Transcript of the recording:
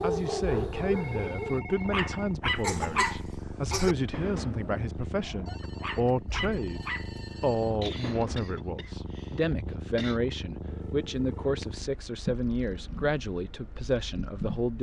As you say, he came here for a good many times before the marriage. I suppose you'd hear something about his profession, or trade, or whatever it was. Epidemic of veneration, which in the course of 6 or 7 years gradually took possession of the whole